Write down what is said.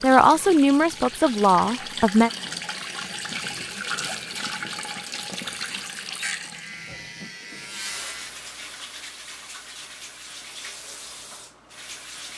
There are also numerous books of law, of medicine,